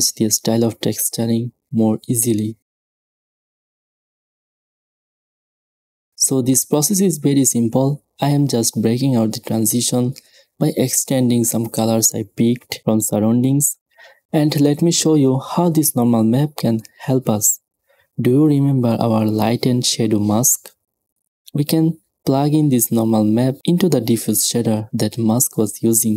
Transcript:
the style of texturing more easily. So this process is very simple. I am just breaking out the transition by extending some colors I picked from surroundings. And let me show you how this normal map can help us. Do you remember our light and shadow mask? We can plug in this normal map into the diffuse shader that mask was using.